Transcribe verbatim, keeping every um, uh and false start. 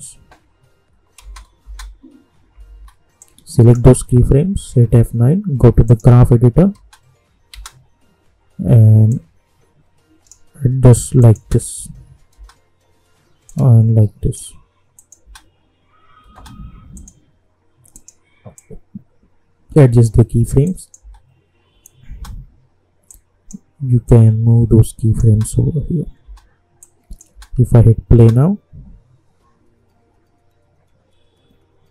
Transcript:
Select those keyframes, hit F nine, go to the graph editor and just like this and like this. Adjust the keyframes. You can move those keyframes over here. If I hit play now,